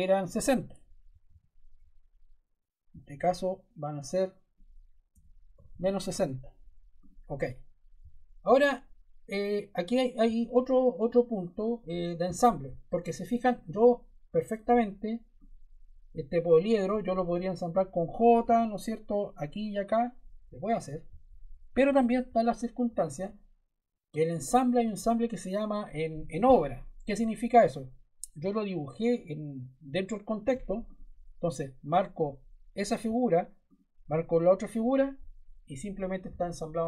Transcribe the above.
eran 60. En este caso van a ser menos 60. Ok. Ahora aquí hay otro punto de ensamble, porque se fijan, yo perfectamente este poliedro yo lo podría ensamblar con J, ¿no es cierto? Aquí y acá se puede hacer, pero también está la circunstancia que el ensamble, hay un ensamble que se llama en obra. ¿Qué significa eso? Yo lo dibujé dentro del contexto, entonces marco esa figura, marco la otra figura y simplemente está ensamblado